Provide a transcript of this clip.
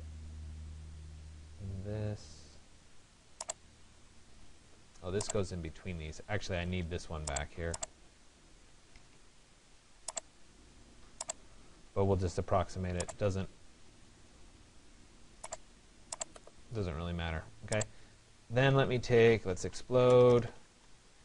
And this. Oh, this goes in between these. Actually, I need this one back here. But we'll just approximate it. Doesn't really matter. Okay. Then let me take, let's explode.